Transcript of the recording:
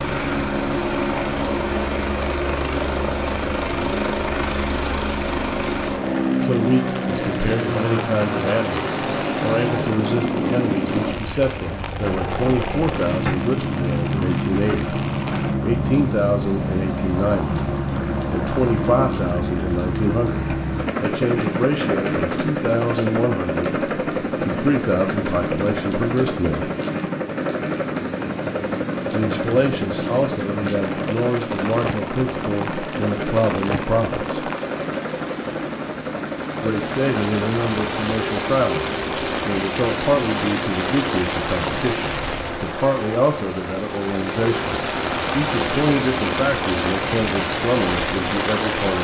So weak as compared to many kinds of animals, are able to resist the enemies which beset them. There were 24,000 grizzly bears in 1880, 18,000 in 1890, and 25,000 in 1900, a change of ratio of 2,100 to 3,000 population per grist mill. These fallacious also ignores the marginal principle in the problem of profits. Great saving in the number of commercial travelers, the result partly due to the decrease in competition, but partly also to better organization. Each of 20 different factories in a single scrum industry do every part of